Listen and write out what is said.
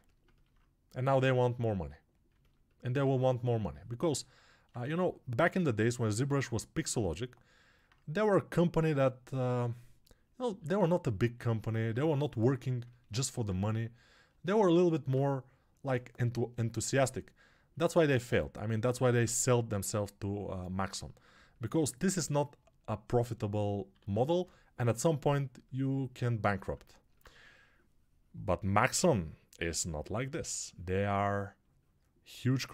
And now they want more money. And they will want more money. Because, you know, back in the days when ZBrush was Pixologic, they were a company that, you know, they were not a big company. They were not working just for the money. They were a little bit more like enthusiastic. That's why they failed. I mean, that's why they sold themselves to Maxon. Because this is not a profitable model, and at some point you can bankrupt. But Maxon is not like this. They are huge